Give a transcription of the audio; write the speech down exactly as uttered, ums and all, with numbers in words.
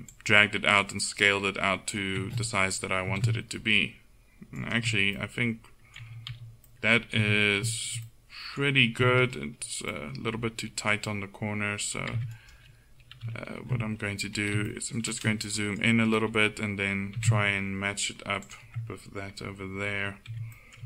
dragged it out and scaled it out to the size that I wanted it to be. Actually, I think that is pretty good. It's a little bit too tight on the corner, so uh, what I'm going to do is I'm just going to zoom in a little bit and then try and match it up with that over there.